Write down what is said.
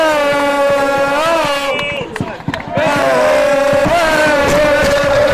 (no speech)